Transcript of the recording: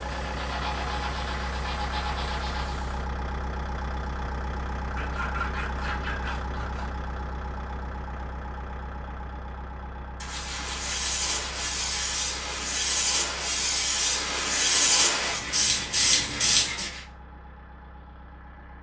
(no speech)